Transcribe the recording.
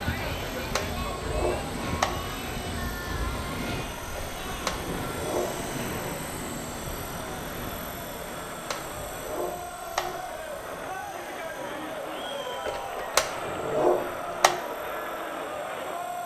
(no speech)